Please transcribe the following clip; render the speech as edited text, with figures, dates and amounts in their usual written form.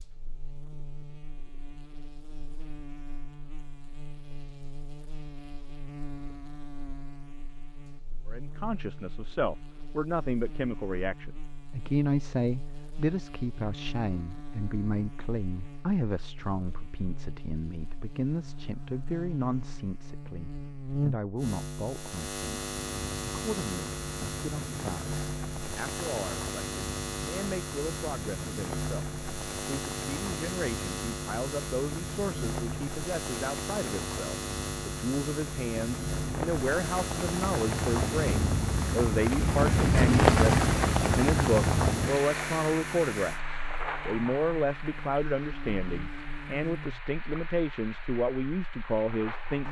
Or in consciousness of self, we're nothing but chemical reaction. Again I say, let us keep our shame and be made clean. I have a strong propensity in me to begin this chapter very nonsensically, and I will not balk myself. Accordingly, I get off guard. After all, I reflected, man makes little progress within himself. Through succeeding generations, he piles up those resources which he possesses outside of himself, the tools of his hands, and the warehouses of knowledge for his brain, whether they be parts of manuscripts, in his book, or electronic photograph. They more or less beclouded understanding, and with distinct limitations to what we used to call his think